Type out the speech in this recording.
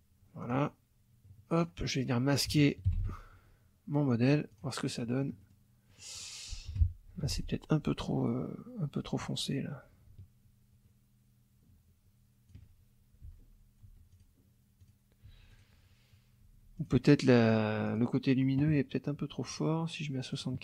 Voilà. Hop, je vais venir masquer mon modèle, voir ce que ça donne. Là, c'est peut-être un peu trop foncé là. Ou peut-être le côté lumineux est peut-être un peu trop fort si je mets à 75.